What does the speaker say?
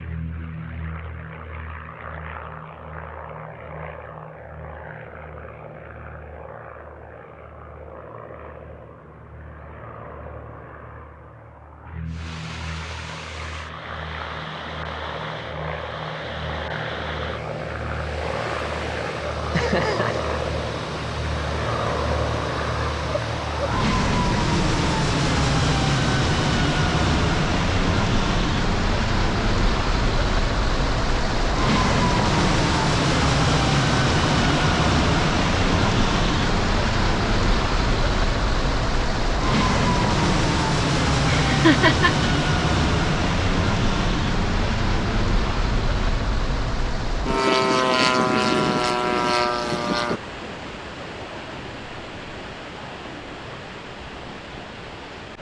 (no speech)